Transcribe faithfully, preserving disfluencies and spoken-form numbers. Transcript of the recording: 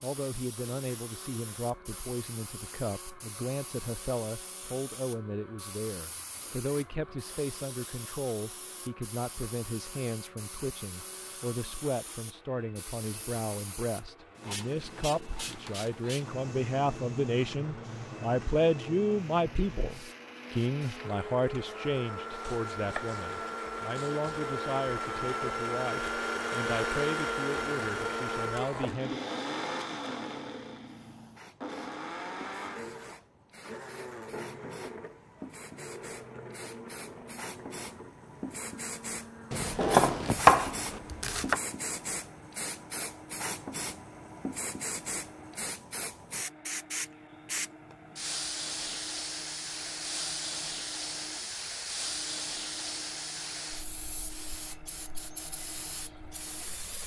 Although he had been unable to see him drop the poison into the cup, a glance at Hafela told Owen that it was there. For though he kept his face under control, he could not prevent his hands from twitching, or the sweat from starting upon his brow and breast. In this cup, which I drink on behalf of the nation, I pledge you my people. King, my heart has changed towards that woman. I no longer desire to take her to wife, and I pray that you will order that she shall now be handed...